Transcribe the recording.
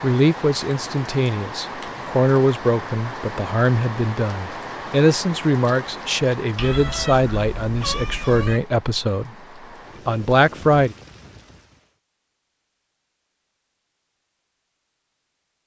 Relief was instantaneous. The corner was broken, but the harm had been done. Innocent's remarks shed a vivid sidelight on this extraordinary episode. On Black Friday,